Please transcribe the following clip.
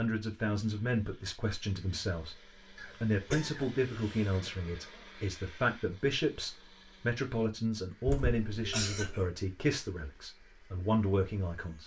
Hundreds of thousands of men put this question to themselves, and their principal difficulty in answering it is the fact that bishops, metropolitans, and all men in positions of authority kiss the relics and wonder-working icons.